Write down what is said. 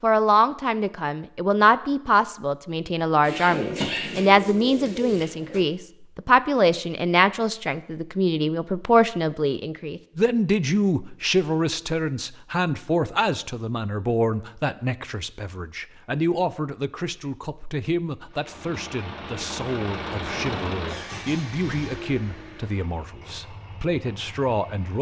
For a long time to come, it will not be possible to maintain a large army, and as the means of doing this increase, the population and natural strength of the community will proportionably increase. Then did you, chivalrous Terence, hand forth as to the manner born that nectarous beverage, and you offered the crystal cup to him that thirsted the soul of chivalry, in beauty akin to the immortals, plated straw and